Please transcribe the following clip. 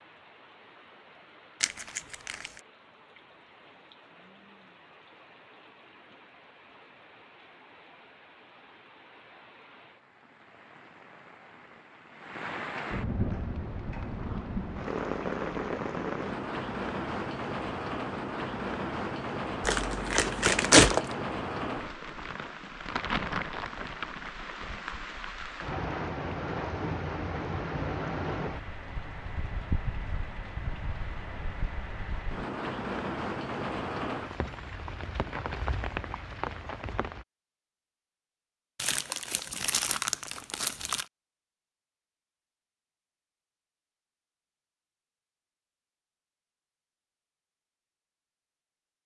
(no speech)